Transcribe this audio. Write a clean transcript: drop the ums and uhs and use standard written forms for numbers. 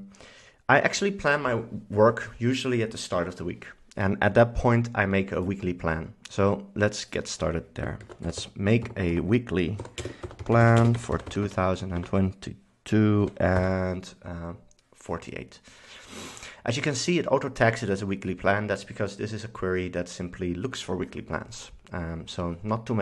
I actually plan my work usually at the start of the week. And at that point, I make a weekly plan. So let's get started there. Let's make a weekly plan for 2022 and 48. As you can see, it auto tags it as a weekly plan. That's because this is a query that simply looks for weekly plans. So not too